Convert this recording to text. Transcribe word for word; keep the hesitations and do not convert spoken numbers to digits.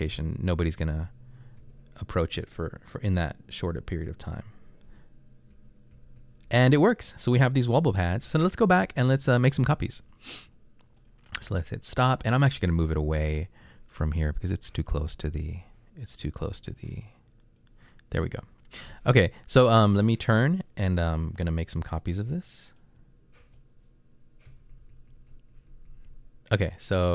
nobody's going to approach it for, for in that short a period of time. And it works. So we have these wobble pads. So let's go back and let's uh, make some copies. So let's hit stop, and I'm actually going to move it away from here because it's too close to the, it's too close to the, there we go. Okay, so um, let me turn, and I'm going to make some copies of this. Okay, so